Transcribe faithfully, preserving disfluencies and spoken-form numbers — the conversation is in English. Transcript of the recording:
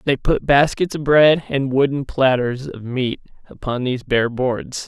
They put baskets of bread and wooden platters of meat upon these bare boards.